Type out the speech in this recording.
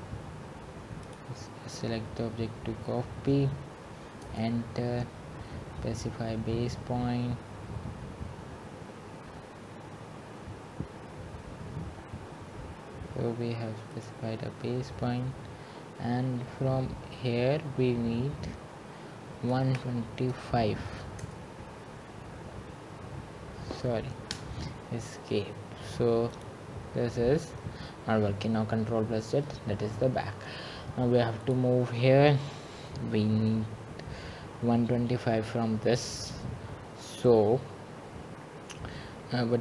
select the object to copy, enter, specify base point, so we have specified a base point, and from here we need 125. Sorry, escape. So this is not working. Now Control plus Z, that is the back. Now we have to move here. We need 125 from this. So what